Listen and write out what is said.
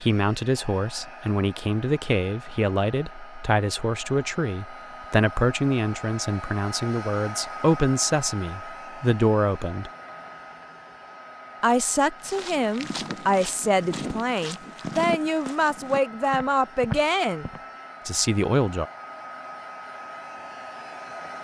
He mounted his horse, and when he came to the cave, he alighted, tied his horse to a tree, then approaching the entrance and pronouncing the words, "Open Sesame," the door opened. I said to him, I said it plain, "Then you must wake them up again." To see the oil jar.